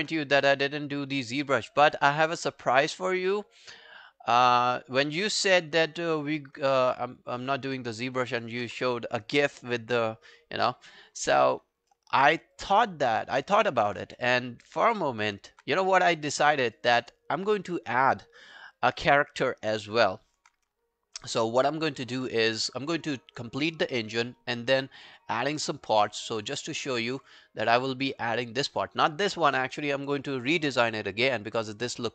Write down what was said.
to you that I didn't do the ZBrush, but I have a surprise for you. When you said that I'm not doing the ZBrush, and you showed a GIF with the, so I thought about it, and for a moment, you know what I decided? That I'm going to add a character as well. So what I'm going to do is I'm going to complete the engine and then adding some parts. So just to show you that I will be adding this part, not this one. Actually, I'm going to redesign it again because this looks